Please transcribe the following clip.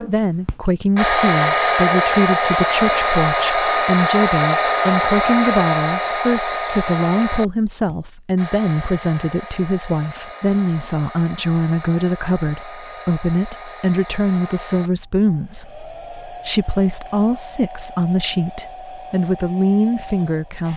Then, quaking with fear, they retreated to the church porch, and Jabez, uncorking the bottle, first took a long pull himself and then presented it to his wife. Then they saw Aunt Joanna go to the cupboard, open it, and return with the silver spoons. She placed all 6 on the sheet, and with a lean finger counted